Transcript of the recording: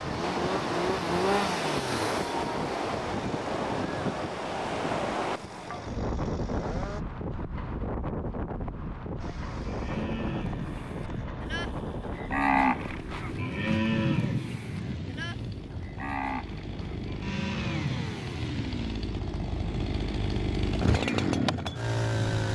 (no speech)